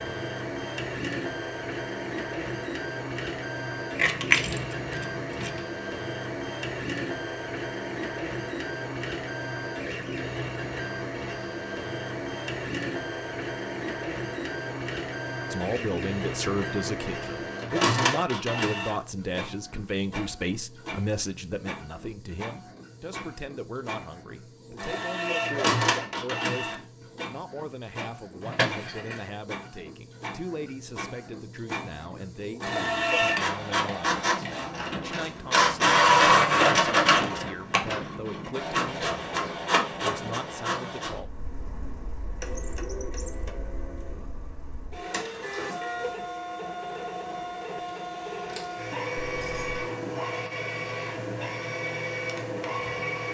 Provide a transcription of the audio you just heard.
Small building that served as a kitchen. It was not a jungle of dots and dashes conveying through space a message that meant nothing to him. Just pretend that we're not hungry and take only a fourth, or at most, not more than a half of what we have been in the habit of taking. Two ladies suspected the truth now, and they too shut down their allowance. Each night Thomas was here, but though it clicked many times, it was not sounded the call.